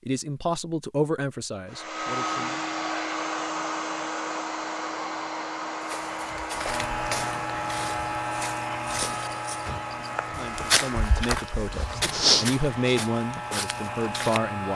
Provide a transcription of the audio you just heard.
It is impossible to overemphasize what a tremendous... time for someone to make a protest, and you have made one that has been heard far and wide.